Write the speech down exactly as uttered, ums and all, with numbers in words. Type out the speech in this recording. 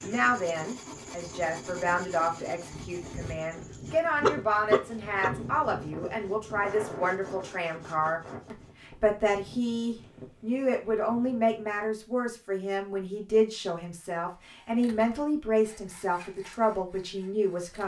Now then, as Jennifer bounded off to execute the command, get on your bonnets and hats, all of you, and we'll try this wonderful tram car. But that he knew it would only make matters worse for him when he did show himself, and he mentally braced himself for the trouble which he knew was coming.